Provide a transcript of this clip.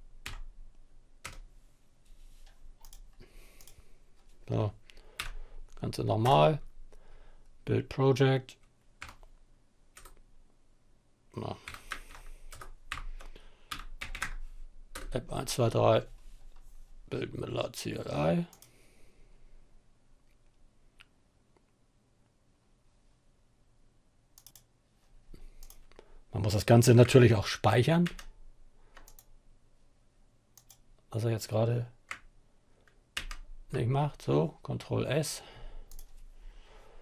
So, Ganze normal. Build Project. Na. App 1, 2, 3. Bildmittler CLI. Man muss das Ganze natürlich auch speichern. Was er jetzt gerade nicht macht. So, Ctrl S.